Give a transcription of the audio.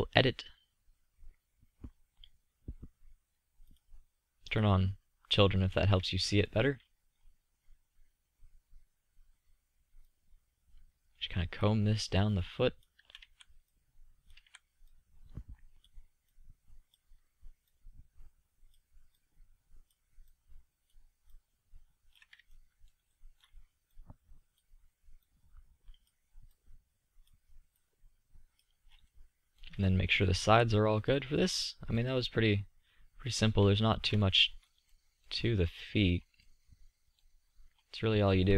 edit. Turn on children if that helps you see it better. Just kind of comb this down the foot. And then make sure the sides are all good for this. I mean, that was pretty simple. There's not too much to the feet. It's really all you do.